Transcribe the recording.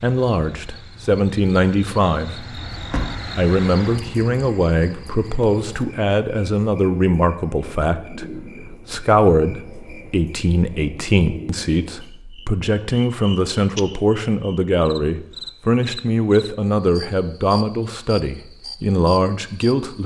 Enlarged, 1795. I remember hearing a wag propose to add as another remarkable fact, Scoured, 1818 seats, projecting from the central portion of the gallery, furnished me with another hebdomadal study in large gilt